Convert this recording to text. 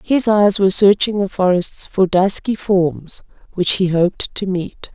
His eyes were searching the forests for dusky forms which he hoped to meet.